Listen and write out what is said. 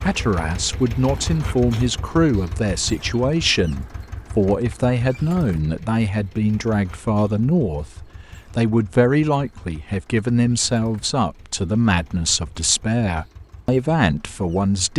Hatteras would not inform his crew of their situation, for if they had known that they had been dragged farther north, they would very likely have given themselves up to the madness of despair. A vant for one's